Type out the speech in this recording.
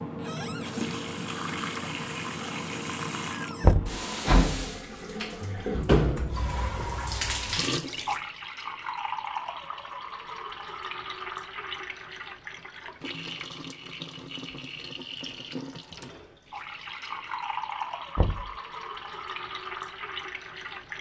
(no speech)